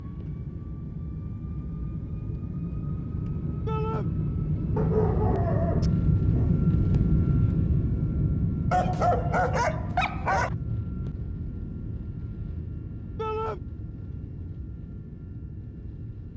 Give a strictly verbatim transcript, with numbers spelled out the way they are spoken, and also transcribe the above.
(no speech)